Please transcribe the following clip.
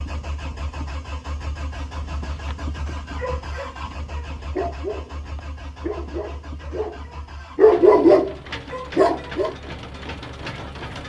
(no speech)